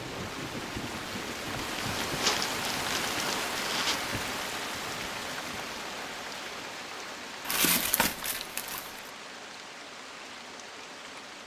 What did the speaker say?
(no speech)